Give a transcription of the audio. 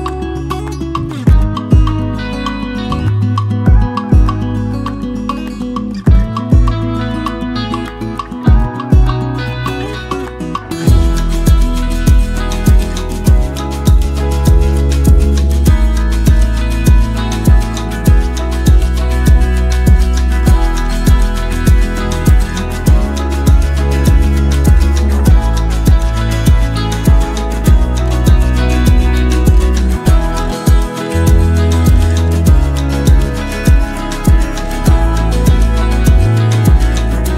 (no speech)